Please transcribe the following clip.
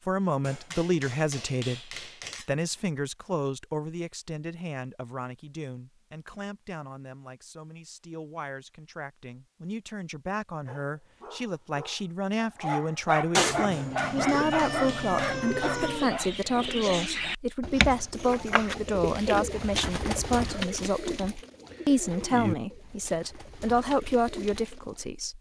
For a moment, the leader hesitated. Then his fingers closed over the extended hand of Ronicky-Doon and clamped down on them like so many steel wires contracting. When you turned your back on her, she looked like she'd run after you and try to explain. It was now about 4 o'clock, and Cuthbert fancied that after all, it would be best to boldly ring at the door and ask admission in spite of Mrs. Octagon. "Reason, tell me," he said, "and I'll help you out of your difficulties."